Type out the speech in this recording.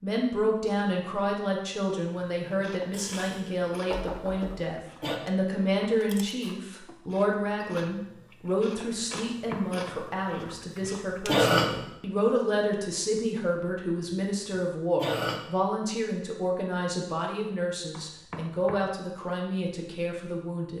Men broke down and cried like children when they heard that Miss Nightingale lay at the point of death, and the Commander-in-Chief, Lord Raglan, rode through sleet and mud for hours to visit her personally. He wrote a letter to Sidney Herbert, who was Minister of War, volunteering to organize a body of nurses and go out to the Crimea to care for the wounded.